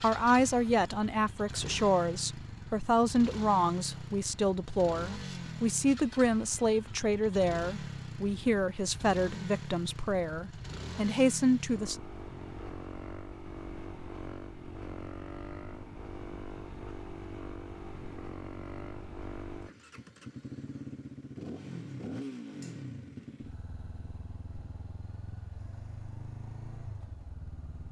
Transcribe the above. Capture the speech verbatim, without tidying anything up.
Our eyes are yet on Afric's shores. Her thousand wrongs we still deplore. We see the grim slave trader there. We hear his fettered victim's prayer, and hasten to the